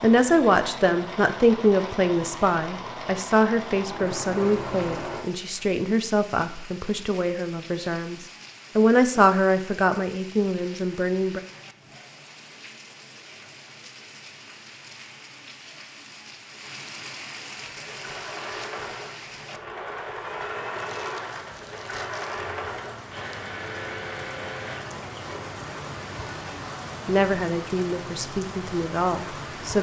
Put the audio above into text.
And as I watched them, not thinking of playing the spy, I saw her face grow suddenly cold, and she straightened herself up and pushed away her lover's arms. And when I saw her, I forgot my aching limbs and burning breath. Never had I dreamed of her speaking to me at all.